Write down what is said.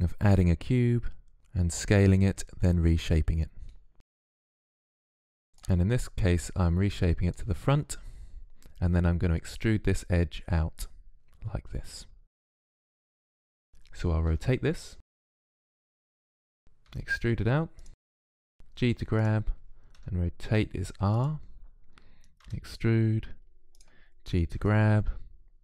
of adding a cube and scaling it, then reshaping it. And in this case, I'm reshaping it to the front, and then I'm going to extrude this edge out like this. So I'll rotate this, extrude it out, G to grab, and rotate is R, extrude, G to grab,